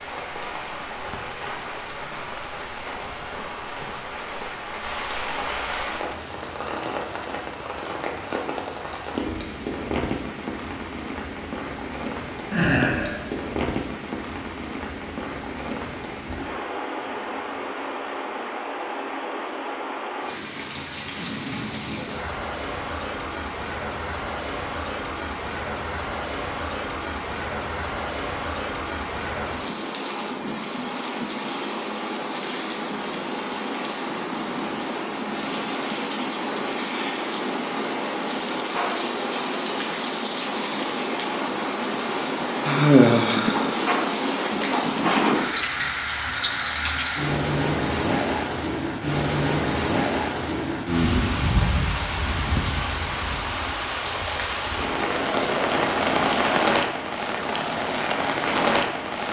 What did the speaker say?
(no speech)